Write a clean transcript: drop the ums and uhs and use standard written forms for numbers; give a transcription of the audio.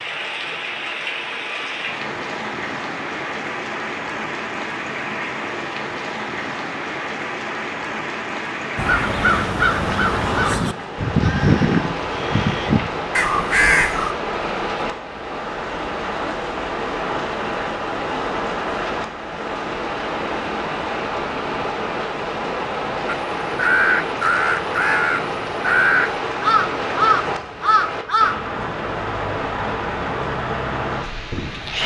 (no speech)